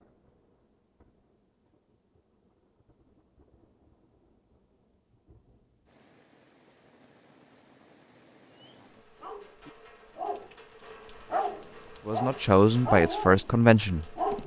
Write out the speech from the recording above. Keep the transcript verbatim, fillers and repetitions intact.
It was not chosen by its first convention.